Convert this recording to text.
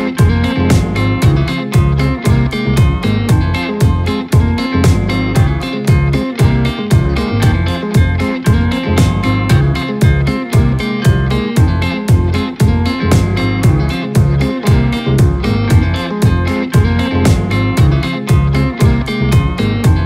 (no speech)